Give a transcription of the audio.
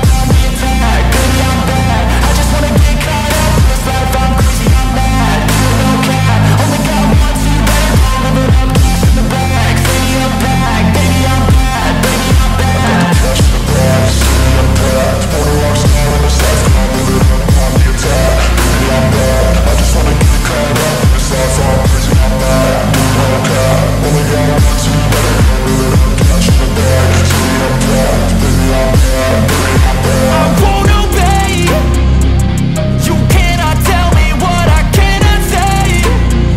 (no speech)